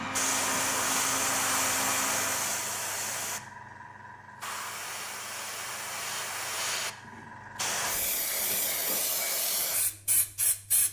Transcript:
(no speech)